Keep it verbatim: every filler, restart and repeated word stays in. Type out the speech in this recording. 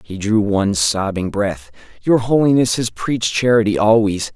He drew one sobbing breath. "Your Holiness has preached charity always,